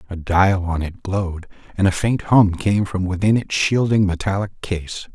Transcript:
A dial on it glowed, and a faint hum came from within its shielding metallic case.